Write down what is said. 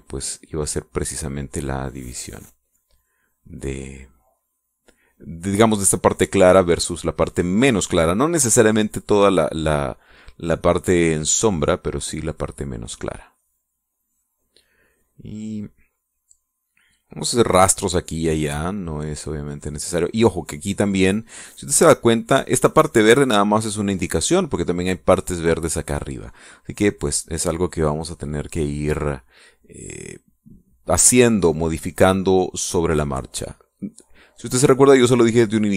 pues iba a ser precisamente la división de esta parte clara versus la parte menos clara. No necesariamente toda la parte en sombra, pero sí la parte menos clara. Y vamos a hacer rastros aquí y allá, no es obviamente necesario. Y ojo que aquí también, si usted se da cuenta, esta parte verde nada más es una indicación, porque también hay partes verdes acá arriba. Así que pues es algo que vamos a tener que ir haciendo, modificando sobre la marcha. Si usted se recuerda, yo se lo dije desde un inicio.